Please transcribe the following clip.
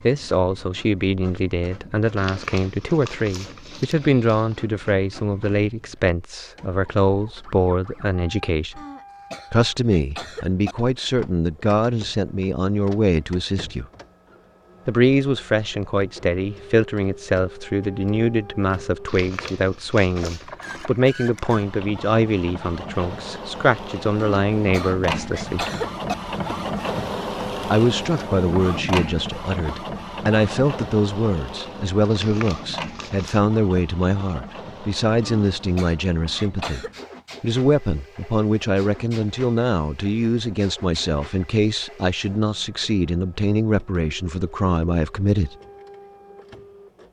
This also she obediently did, and at last came to 2 or 3, which had been drawn to defray some of the late expense of her clothes, board, and education. Trust to me, and be quite certain that God has sent me on your way to assist you. The breeze was fresh and quite steady, filtering itself through the denuded mass of twigs without swaying them, but making the point of each ivy leaf on the trunks scratch its underlying neighbour restlessly. I was struck by the words she had just uttered, and I felt that those words, as well as her looks, had found their way to my heart, besides enlisting my generous sympathy. It is a weapon upon which I reckoned until now to use against myself in case I should not succeed in obtaining reparation for the crime I have committed.